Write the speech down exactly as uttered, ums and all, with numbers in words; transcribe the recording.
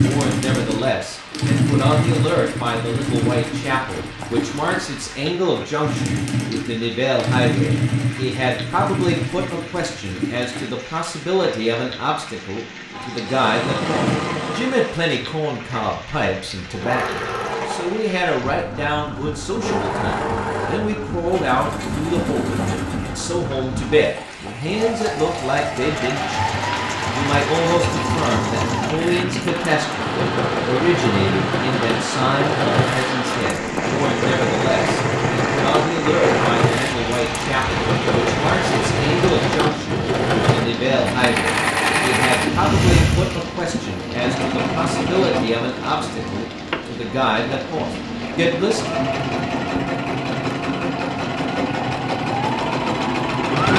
warned nevertheless, and put on the alert by the little white chapel, which marks its angle of junction with the Nivelles highway, he had probably put a question as to the possibility of an obstacle to the guide that called. Jim had plenty corn-cob pipes and tobacco, so we had a right-down good sociable time. Then we crawled out through the hole and so home to bed, with hands that looked like they'd been chewed. We might almost affirm that Napoleon's catastrophe originated in that sign of the peasant's head, warned nevertheless, and put on the alert by the little white chapel, which marks its angle of junction with the Nivelles highway. It had probably put a question as to the possibility of an obstacle to the guide that halted. Get listening.